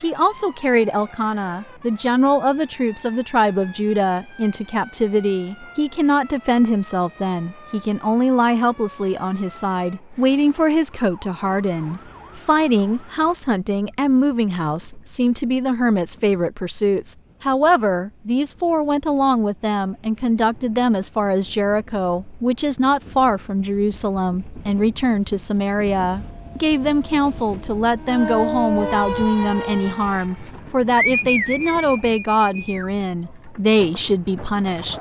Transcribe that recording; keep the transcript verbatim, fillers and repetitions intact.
He also carried Elkanah, the general of the troops of the tribe of Judah, into captivity. He cannot defend himself then. He can only lie helplessly on his side, waiting for his coat to harden. Fighting, house hunting, and moving house seemed to be the hermit's favorite pursuits. However, these four went along with them and conducted them as far as Jericho, which is not far from Jerusalem, and returned to Samaria. Gave them counsel to let them go home without doing them any harm, for that if they did not obey God herein, they should be punished.